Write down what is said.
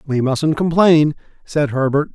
"We mustn't complain," said Herbert.